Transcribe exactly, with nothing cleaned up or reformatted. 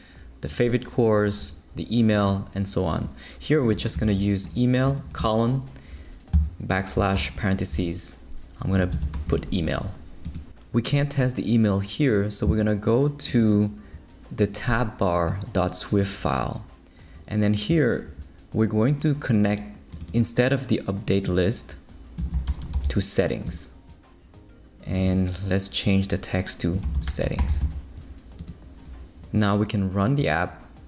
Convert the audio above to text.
the favorite course, the email, and so on. Here we're just going to use email, colon, backslash, parentheses. I'm going to put email. We can't test the email here, so we're going to go to the tabbar.swift file. And then here, we're going to connect, instead of the update list, to settings. And let's change the text to settings. Now we can run the app